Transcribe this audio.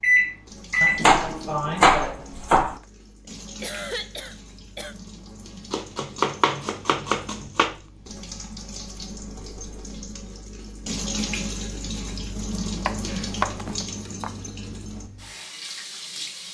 That's fine, but...